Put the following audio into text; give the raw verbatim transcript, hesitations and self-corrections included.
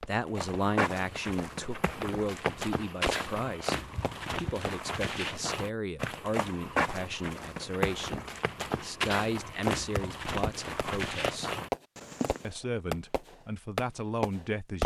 That was a line of action that took the world completely by surprise. People had expected hysteria, argument, and passionate exoration, disguised emissaries, plots, and protests. A servant, and for that alone death is